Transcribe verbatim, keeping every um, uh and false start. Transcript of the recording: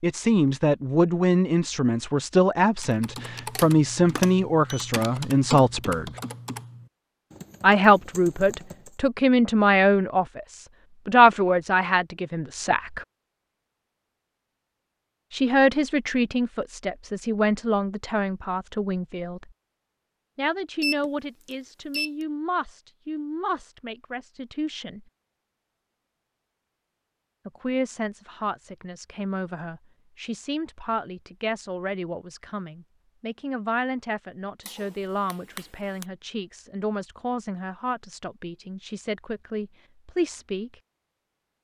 It seems that woodwind instruments were still absent from the symphony orchestra in Salzburg. I helped Rupert, took him into my own office, but afterwards I had to give him the sack. She heard his retreating footsteps as he went along the towing path to Wingfield. Now that you know what it is to me, you must, you must make restitution. A queer sense of heartsickness came over her. She seemed partly to guess already what was coming, making a violent effort not to show the alarm which was paling her cheeks and almost causing her heart to stop beating. She said quickly, "Please speak."